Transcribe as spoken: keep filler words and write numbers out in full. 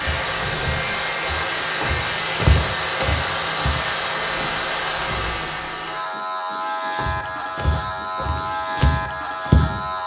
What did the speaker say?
(no speech)